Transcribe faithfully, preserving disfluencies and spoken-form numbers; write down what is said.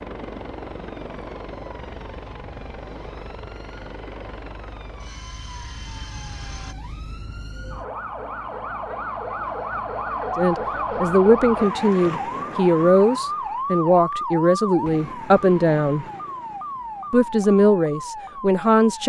And as the whipping continued, he arose and walked irresolutely up and down. Swift as a mill race, when Hans checked